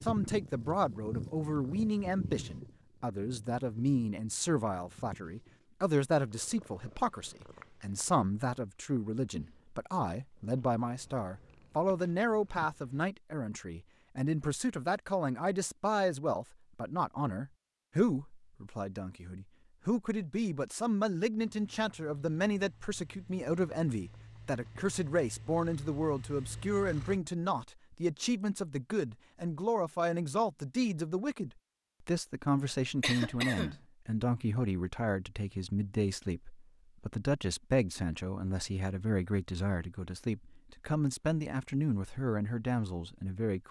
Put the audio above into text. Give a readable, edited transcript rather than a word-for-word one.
Some take the broad road of overweening ambition, others that of mean and servile flattery, others that of deceitful hypocrisy, and some that of true religion. But I, led by my star, follow the narrow path of knight-errantry, and in pursuit of that calling I despise wealth, but not honor. Who, replied Don Quixote, who could it be but some malignant enchanter of the many that persecute me out of envy, that accursed race born into the world to obscure and bring to naught the achievements of the good, and glorify and exalt the deeds of the wicked? This the conversation came to an end, and Don Quixote retired to take his midday sleep. But the Duchess begged Sancho, unless he had a very great desire to go to sleep, to come and spend the afternoon with her and her damsels in a very